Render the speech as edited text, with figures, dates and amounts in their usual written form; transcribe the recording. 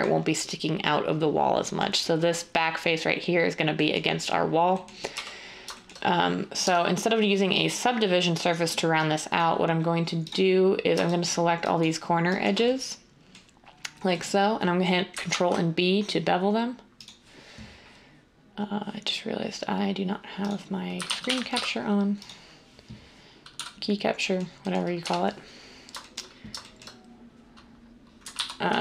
It won't be sticking out of the wall as much. So this back face right here is going to be against our wall. So instead of using a subdivision surface to round this out, what I'm going to do is I'm going to select all these corner edges like so, and I'm going to hit Control and B to bevel them. I just realized I do not have my screen capture on. Key capture, whatever you call it.